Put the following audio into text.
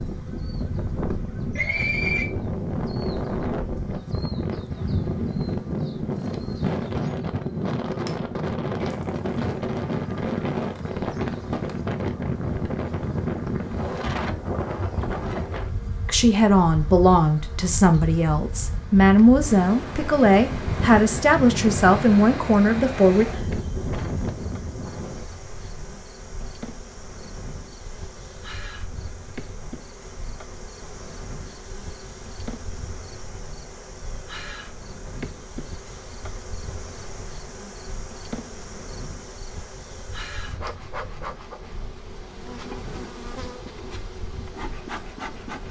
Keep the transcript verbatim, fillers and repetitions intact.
She had on belonged to somebody else. Mademoiselle Picolet had established herself in one corner of the forward.